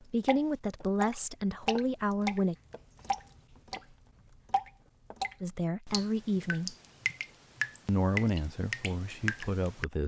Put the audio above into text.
beginning with that blessed and holy hour when it is there every evening. Nora would answer, for she put up with this